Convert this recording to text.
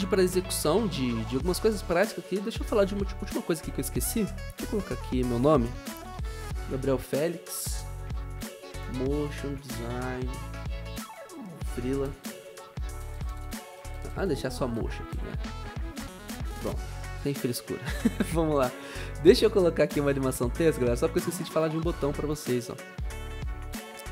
para execução de algumas coisas práticas aqui. Deixa eu falar de uma última coisa aqui que eu esqueci. Vou colocar aqui meu nome. Gabriel Félix. Motion Design. Freela. Deixar só motion aqui, né? Pronto. Sem frescura. Vamos lá. Deixa eu colocar aqui uma animação texto, galera. Só porque eu esqueci de falar de um botão para vocês, ó.